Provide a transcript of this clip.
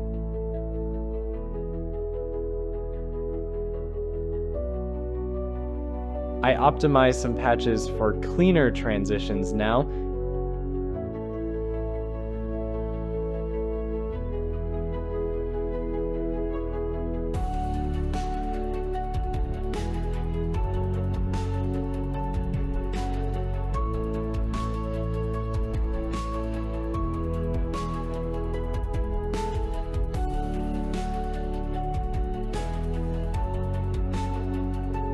I optimized some patches for cleaner transitions now.